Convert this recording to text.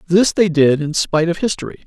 This they did in spite of history.